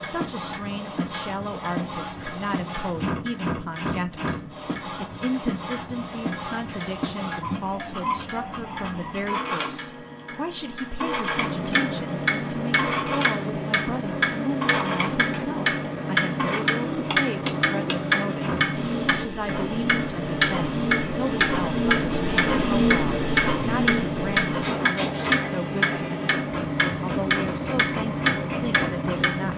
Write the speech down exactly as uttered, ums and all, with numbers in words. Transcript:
Such a strain of shallow artifice could not impose even upon Catherine. Its inconsistencies, contradictions, and falsehoods struck her from the very first. Why should he pay her such attentions as to make her quarrel with my brother, whom I love himself? I have very little to say for Frederick's motives, such as I believe them to have been. Nobody else understands so well, not even grandma, although she's so good to me, although we are so thankful to think that they will not